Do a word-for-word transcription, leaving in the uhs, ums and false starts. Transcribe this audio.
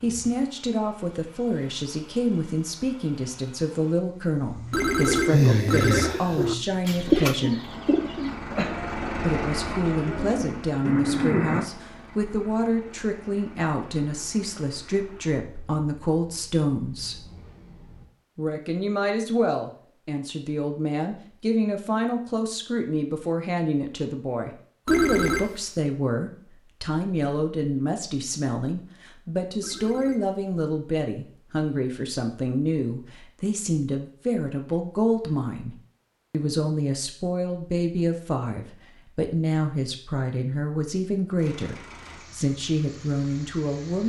He snatched it off with a flourish as he came within speaking distance of the little colonel, his freckled face all ashine with pleasure. But it was cool and pleasant down in the spring house, with the water trickling out in a ceaseless drip-drip on the cold stones. "Reckon you might as well," answered the old man, giving a final close scrutiny before handing it to the boy. Queer little books they were, time-yellowed and musty-smelling, but to story-loving little Betty, hungry for something new, they seemed a veritable gold mine. He was only a spoiled baby of five, but now his pride in her was even greater, since she had grown into a woman